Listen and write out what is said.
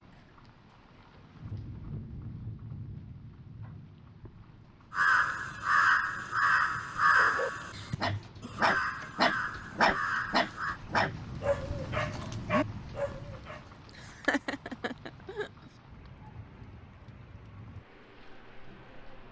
(no speech)